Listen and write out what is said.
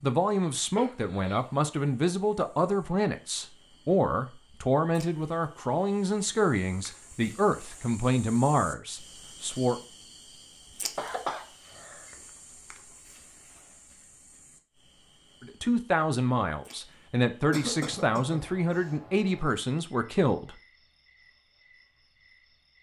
The volume of smoke that went up must have been visible to other planets. Or, tormented with our crawlings and scurryings, the Earth complained to Mars, swore... ...2,000 miles, and that 36,380 persons were killed.